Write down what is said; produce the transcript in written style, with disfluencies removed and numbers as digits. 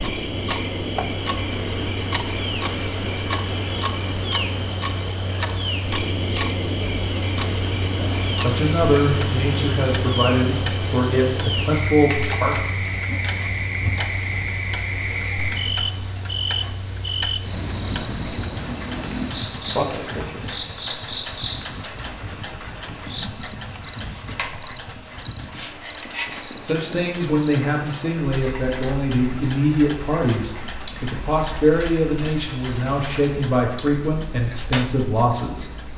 Such another, nature has provided for it a plentiful park. Such things, when they happen singly, affect only the immediate parties, but the prosperity of the nation was now shaken by frequent and extensive losses.